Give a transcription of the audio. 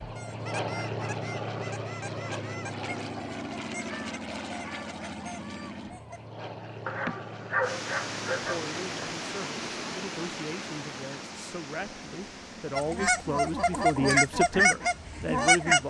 Negotiations advanced so rapidly that all was closed before the end of September. That